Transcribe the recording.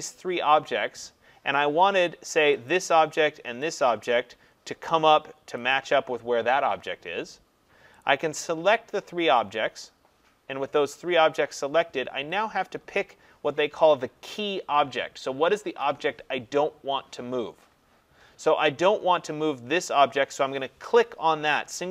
3 objects, and I wanted, say, this object and this object to come up to match up with where that object is, I can select the 3 objects, and with those 3 objects selected, I now have to pick what they call the key object. So what is the object I don't want to move? So I don't want to move this object, so I'm going to click on that